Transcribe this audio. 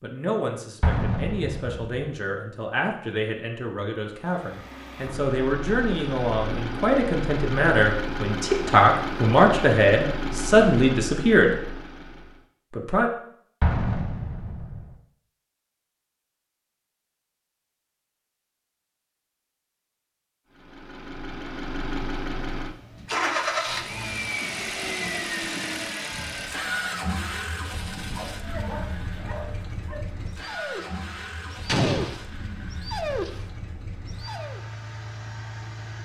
But no one suspected any especial danger until after they had entered Ruggedo's cavern, and so they were journeying along in quite a contented manner when Tik-Tok, who marched ahead, suddenly disappeared.